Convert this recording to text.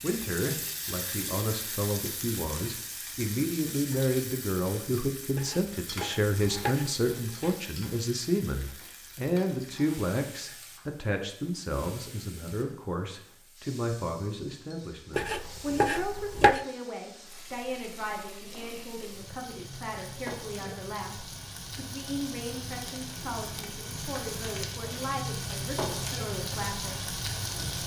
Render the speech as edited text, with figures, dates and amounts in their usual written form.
Winter, like the honest fellow that he was, immediately married the girl who had consented to share his uncertain fortune as a seaman, and the two blacks attached themselves, as a matter of course, to my father's establishment. When the girls were safely away, Diana driving and Anne holding the coveted platter carefully on her lap, the green, rain-freshened solitudes of the quarter road were enlivened by ripple, furrowed laughter.